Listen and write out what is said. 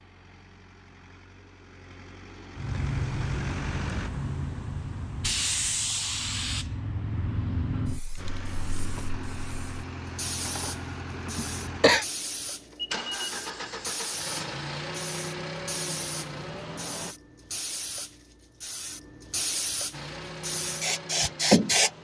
(no speech)